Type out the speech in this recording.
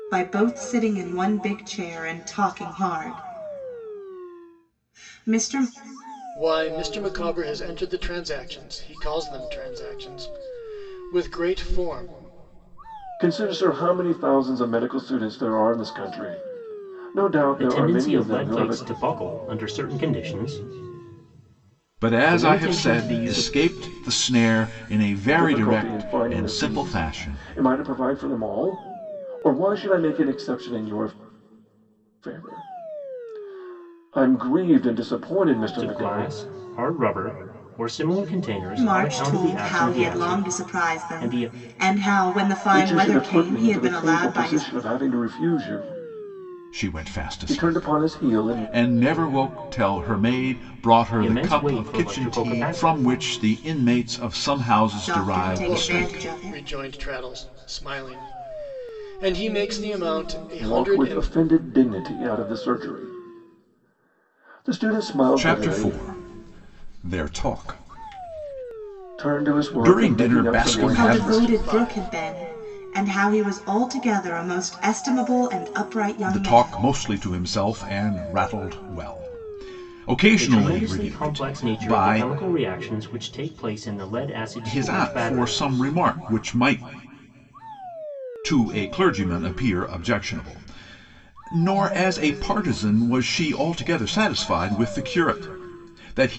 by both sitting in one big chair and talking hard. Why, Mr. Micawber has entered the transactions, he calls them transactions, with great form. Consider, sir, how many thousands of medical students there are in this country. No doubt there are many of them who have to buckle under certain conditions. But as I have said, escaped the snare in a very direct and simple fashion. Am I to provide for them all? Or why should I make an exception in your favor? I'm grieved and disappointed, Mr. McGuire. Glass, hard rubber, or similar containers. March told how he had longed to surprise them, and how, when the fine weather came, he had been allowed by his of having to refuse you. She went fast asleep. He turned upon his heel and never woke till her maid brought her the cup of kitchen tea from which the inmates of some houses derive the strength, rejoined Traddles, smiling. And he makes the amount 100 with offended dignity out of the surgery. The student smiled. Chapter 4. Their Talk. Turned to his work. During dinner, Bascom how devoted Brooke had been, and how he was altogether a most estimable and upright young man. The talk mostly to himself and rattled well. Occasionally relieved complex nature by of the chemical reactions which take place in the lead-acid his aunt for some remark which might to a clergyman appear objectionable. Nor as a partisan was she altogether satisfied with the curate. That